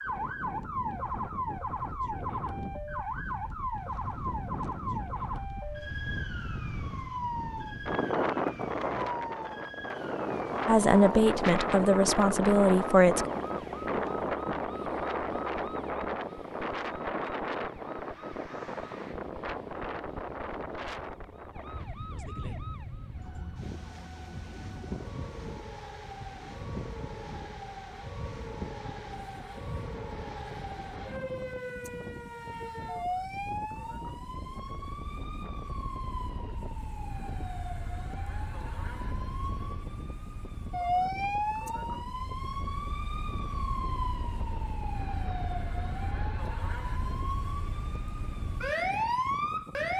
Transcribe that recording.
As an abatement of the responsibility for its